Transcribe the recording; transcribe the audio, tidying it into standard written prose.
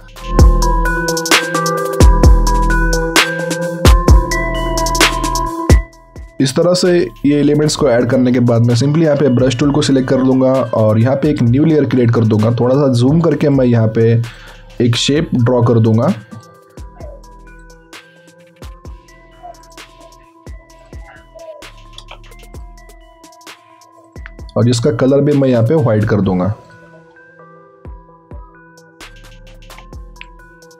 इस तरह से ये एलिमेंट्स को ऐड करने के बाद मैं सिंपली यहाँ पे ब्रश टूल को सिलेक्ट कर लूँगा और यहाँ पे एक न्यू लेयर क्रिएट कर दूँगा। थोड़ा सा जूम करके मैं यहाँ पे एक शेप ड्रॉ कर दूँगा। और इसका कलर भी मैं यहाँ पे व्हाइट कर दूँगा।